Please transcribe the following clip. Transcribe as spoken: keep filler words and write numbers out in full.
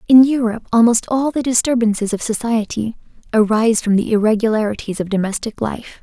In Europe, almost all the disturbances of society arise from the irregularities of domestic life.